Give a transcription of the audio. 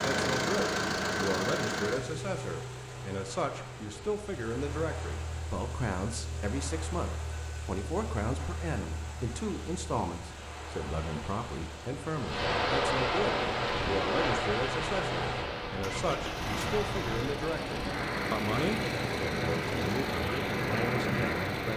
That's no good. You are registered as assessor, and as such, you still figure in the directory. 12 crowns every 6 months, 24 crowns per annum, in 2 installments, said Levin promptly and firmly. That's no good. You are registered as assessor, and as such, you still figure in the directory. Got money?